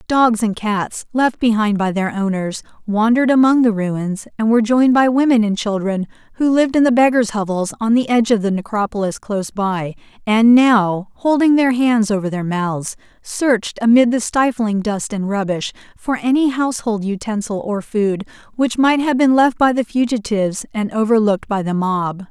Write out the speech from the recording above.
Dogs and cats, left behind by their owners, wandered among the ruins and were joined by women and children who lived in the beggars' hovels on the edge of the necropolis close by, and now, holding their hands over their mouths, searched amid the stifling dust and rubbish for any household utensil or food which might have been left by the fugitives and overlooked by the mob.